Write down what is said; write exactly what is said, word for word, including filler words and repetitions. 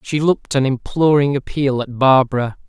She looked an imploring appeal at Barbara.